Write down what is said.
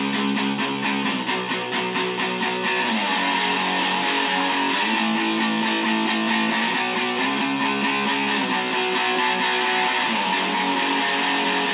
(no speech)